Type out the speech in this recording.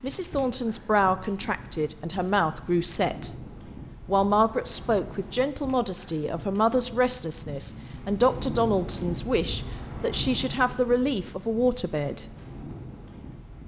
Mrs. Thornton's brow contracted and her mouth grew set, while Margaret spoke with gentle modesty of her mother's restlessness and Dr. Donaldson's wish that she should have the relief of a waterbed.